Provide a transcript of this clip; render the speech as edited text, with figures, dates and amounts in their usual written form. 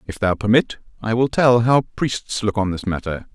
If thou permit, I will tell how priests look on this matter.